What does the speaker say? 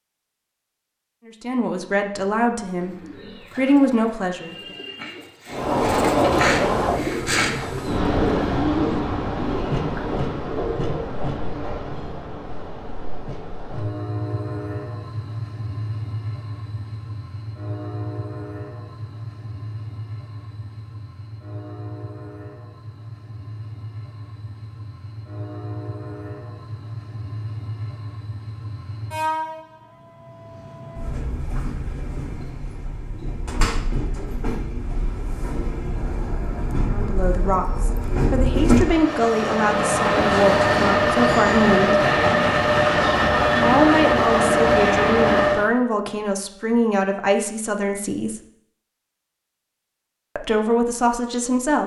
Understand what was read aloud to him. Reading was no pleasure. Below the rocks, for the Haysterbank Gully allowed the silent wolf to come up so far inland. All night long Sylvia dreamed of burning volcanoes springing out of icy southern seas. Kept over with the sausages himself.